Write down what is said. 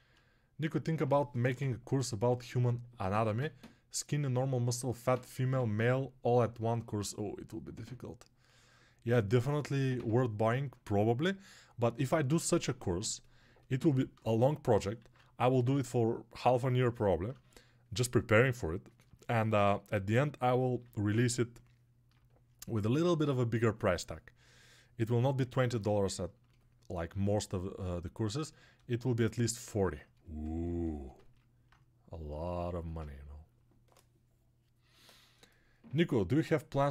You could think about making a course about human anatomy. Skinny, normal, muscle, fat, female, male, all at one course. Oh, it will be difficult. Yeah, definitely worth buying, probably. But if I do such a course, it will be a long project. I will do it for half a year probably, just preparing for it. And at the end, I will release it with a little bit of a bigger price tag. It will not be $20 at like most of the courses. It will be at least $40. Ooh, a lot of money, you know. Nico, do you have plans